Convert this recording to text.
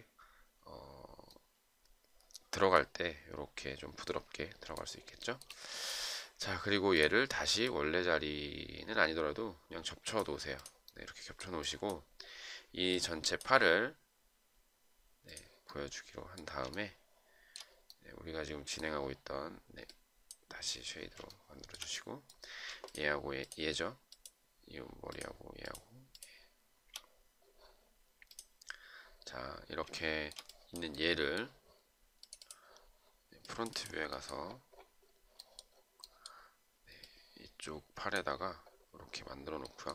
들어갈 때 이렇게 좀 부드럽게 들어갈 수 있겠죠. 자, 그리고 얘를 다시 원래 자리는 아니더라도 그냥 접쳐 놓으세요. 네, 이렇게 겹쳐 놓으시고 이 전체 팔을 보여주기로 한 다음에 우리가 지금 진행하고 있던 다시 쉐이드로 만들어 주시고 얘하고 얘죠. 이 머리하고 얘하고 자, 이렇게 있는 얘를 프론트 뷰에 가서 이쪽 팔에다가 이렇게 만들어 놓고요.